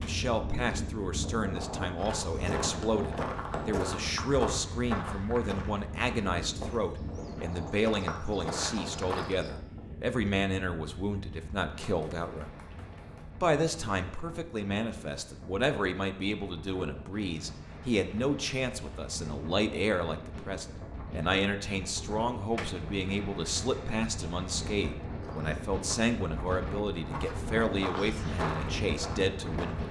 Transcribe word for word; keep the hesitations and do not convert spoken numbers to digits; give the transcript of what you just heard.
A shell passed through her stern this time also and exploded. There was a shrill scream from more than one agonized throat, and the bailing and pulling ceased altogether. Every man in her was wounded, if not killed outright. By this time, perfectly manifest that whatever he might be able to do in a breeze, he had no chance with us in a light air like the present, and I entertained strong hopes of being able to slip past him unscathed, when I felt sanguine of our ability to get fairly away from him in a chase dead to windward.